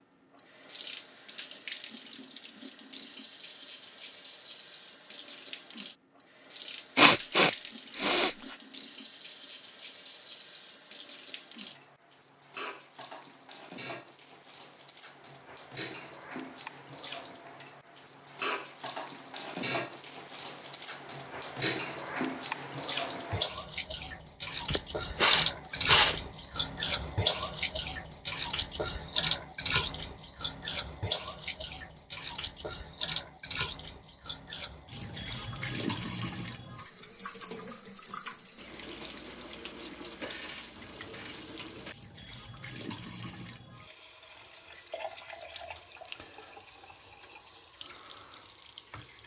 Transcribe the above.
(no speech)